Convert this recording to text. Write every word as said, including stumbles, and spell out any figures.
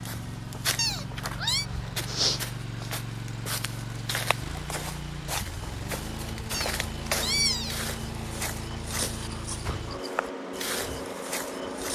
(no speech)